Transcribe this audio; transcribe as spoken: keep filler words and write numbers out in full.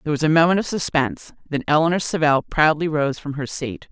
There was a moment of suspense. Then Eleanor Savell proudly rose from her seat.